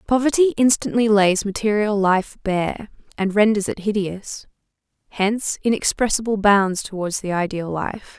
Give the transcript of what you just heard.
Poverty instantly lays material life bare and renders it hideous, hence inexpressible bounds towards the ideal life.